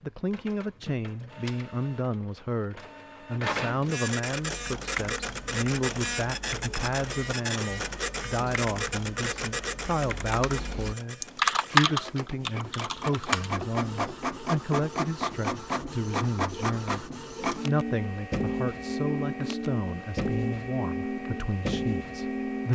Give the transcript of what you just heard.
The clinking of a chain being undone was heard, and the sound of a man's footsteps, mingled with that of the pads of an animal, died off in the distance. The child bowed his forehead, drew the sleeping infant closer in his arms, and collected his strength to resume his journey. Nothing makes the heart so like a stone as being warm between sheets. The